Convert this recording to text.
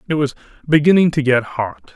It was beginning to get hot.